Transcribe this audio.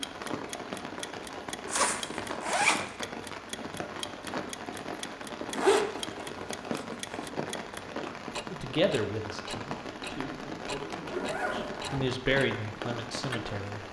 Together with his king, whom is buried in Clement Cemetery.